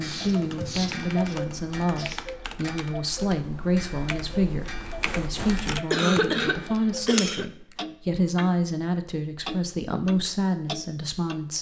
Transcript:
He was benevolence and love. The younger was slight and graceful in his figure, and his features were regular with the finest symmetry, yet his eyes and attitude expressed the utmost sadness and despondency.